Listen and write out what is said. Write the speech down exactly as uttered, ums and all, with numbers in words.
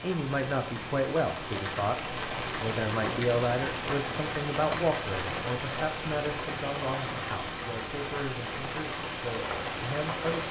Amy might not be quite well, Peter thought, or there might be a letter with something about Walter, or perhaps matters had gone wrong at the house, where papers and inkers, the hand post